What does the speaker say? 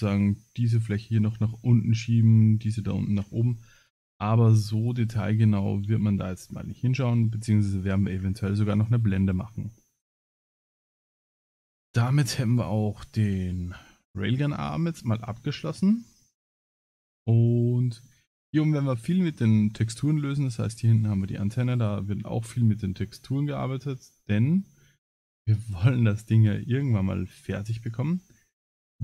sagen, diese Fläche hier noch nach unten schieben, diese da unten nach oben. Aber so detailgenau wird man da jetzt mal nicht hinschauen, beziehungsweise werden wir eventuell sogar noch eine Blende machen. Damit hätten wir auch den Railgun-Arm jetzt mal abgeschlossen. Und hier oben werden wir viel mit den Texturen lösen, das heißt hier hinten haben wir die Antenne, da wird auch viel mit den Texturen gearbeitet, denn wir wollen das Ding ja irgendwann mal fertig bekommen.